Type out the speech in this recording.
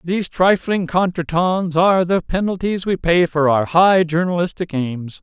These trifling contretemps are the penalties we pay for our high journalistic aims.